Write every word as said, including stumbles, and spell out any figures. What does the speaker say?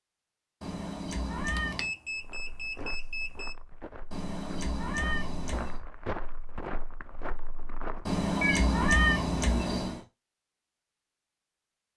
(no speech)